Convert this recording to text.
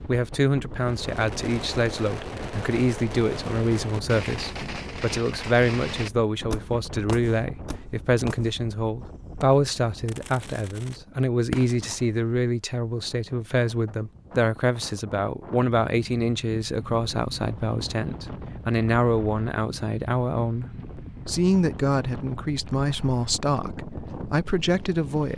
We have £200 to add to each sledge load and could easily do it on a reasonable surface, but it looks very much as though we shall be forced to relay if present conditions hold. Bowers started after Evans, and it was easy to see the really terrible state of affairs with them. There are crevices about 18 inches across outside Bowers' tent, and a narrow one outside our own. Seeing that God had increased my small stock, I projected a voyage